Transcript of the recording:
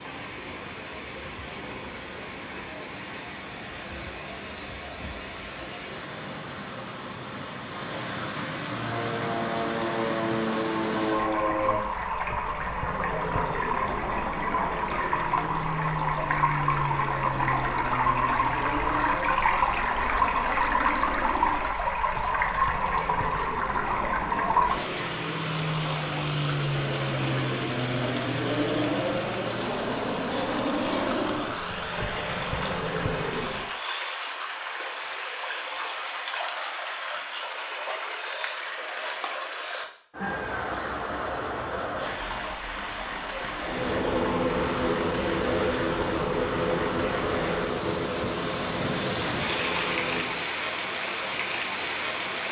(no speech)